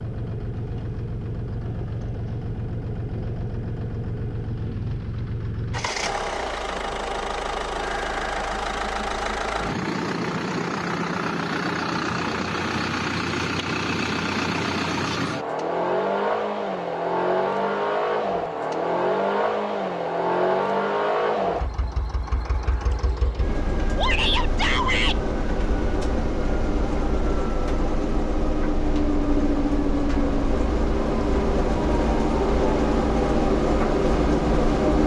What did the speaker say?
(no speech)